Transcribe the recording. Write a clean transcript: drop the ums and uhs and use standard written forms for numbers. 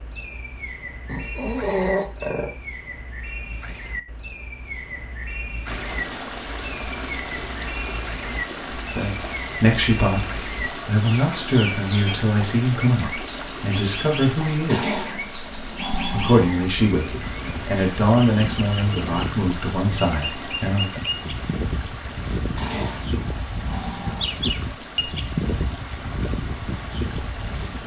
Next she thought, I will not stir from here till I see him come and discover who he is. Accordingly she waited, and at dawn the next morning the rock moved to one side and opened.